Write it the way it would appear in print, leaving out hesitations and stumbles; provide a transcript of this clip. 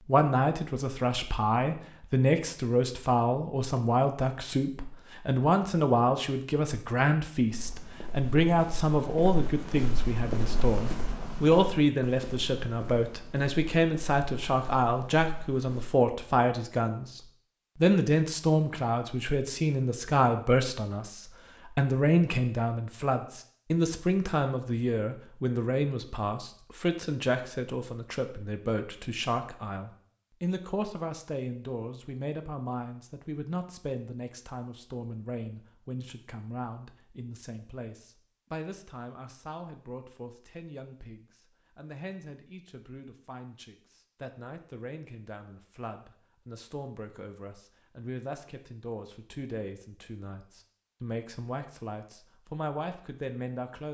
One night it was a thrush pie, the next a roast fowl or some wild duck soup, and once in a while she would give us a grand feast, and bring out some of all the good things we had in store. We all three then left the ship in our boat, and as we came in sight of Shark Isle, Jack, who was on the fort, fired his guns. Then the dense storm clouds which we had seen in the sky burst on us, and the rain came down in floods. In the springtime of the year, when the rain was past, Fritz and Jack set off on a trip in their boat to Shark Isle. In the course of our stay indoors, we made up our minds that we would not spend the next time of storm and rain, when it should come round, in the same place. By this time our sow had brought forth 10 young pigs, and the hens had each a brood of fine chicks. That night the rain came down in a flood, and a storm broke over us, and we were thus kept indoors for 2 days and 2 nights, to make some wax lights, for my wife could then mend our clothes.